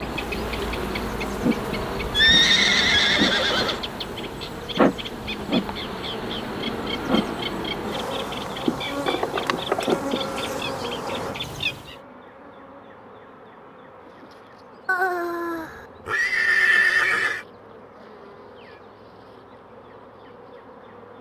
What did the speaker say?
(no speech)